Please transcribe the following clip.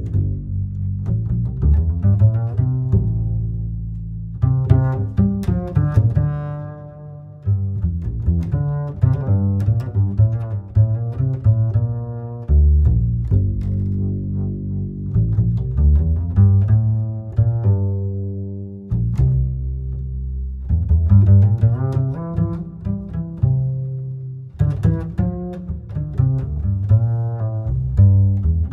(no speech)